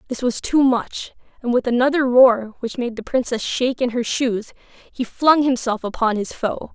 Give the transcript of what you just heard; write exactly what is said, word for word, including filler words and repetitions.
This was too much, and with another roar, which made the princess shake in her shoes, he flung himself upon his foe.